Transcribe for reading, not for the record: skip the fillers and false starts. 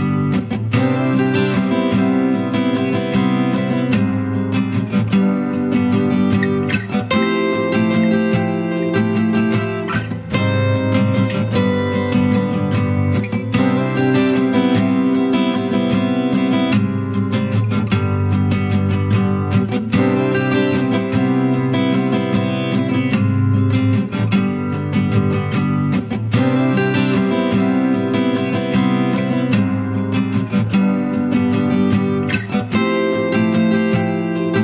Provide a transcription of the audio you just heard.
(no speech)